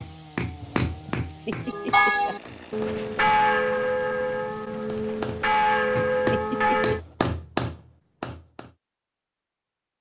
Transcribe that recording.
(no speech)